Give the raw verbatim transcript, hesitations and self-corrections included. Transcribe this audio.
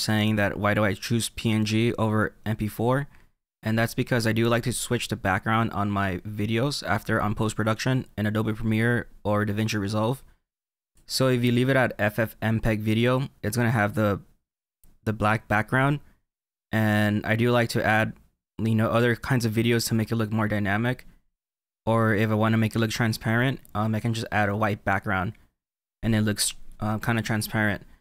saying that why do I choose P N G over M P four, and that's because I do like to switch the background on my videos after on post-production in Adobe Premiere or DaVinci Resolve. So if you leave it at F F M P E G video, it's gonna have the the black background, and I do like to add, you know, other kinds of videos to make it look more dynamic. Or if I want to make it look transparent, um, I can just add a white background and it looks uh, kind of transparent.